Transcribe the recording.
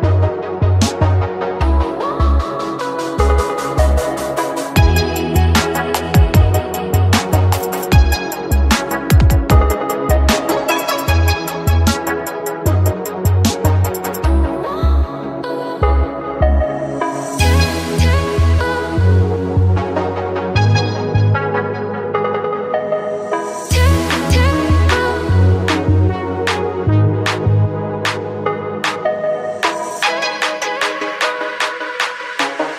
(no speech)